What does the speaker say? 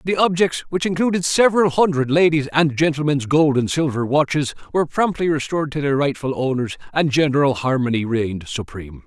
The objects, which included several hundred ladies' and gentlemen's gold and silver watches, were promptly restored to their rightful owners, and general harmony reigned supreme.